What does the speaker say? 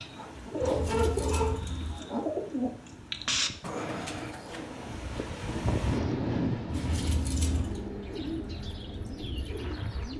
(no speech)